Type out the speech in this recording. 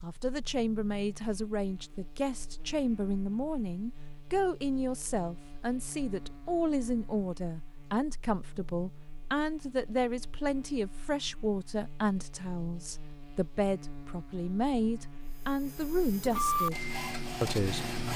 After the chambermaid has arranged the guest chamber in the morning, go in yourself and see that all is in order and comfortable, and that there is plenty of fresh water and towels, the bed properly made, and the room dusted. That is,